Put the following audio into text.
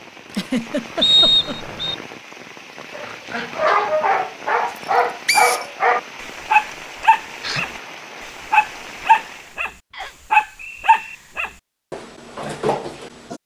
(no speech)